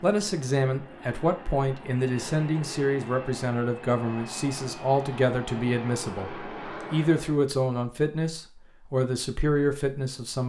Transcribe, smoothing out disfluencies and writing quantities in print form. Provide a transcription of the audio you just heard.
Let us examine at what point in the descending series representative government ceases altogether to be admissible, either through its own unfitness or the superior fitness of some